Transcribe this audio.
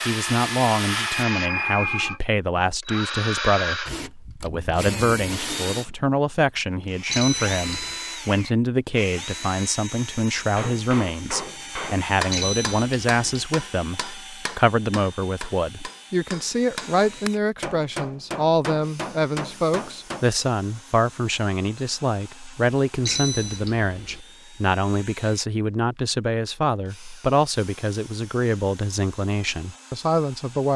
He was not long in determining how he should pay the last dues to his brother, but without adverting to the little fraternal affection he had shown for him, went into the cave to find something to enshroud his remains, and having loaded one of his asses with them, covered them over with wood. You can see it right in their expressions, all them Evans folks. The son, far from showing any dislike, readily consented to the marriage, not only because he would not disobey his father, but also because it was agreeable to his inclination. The silence of the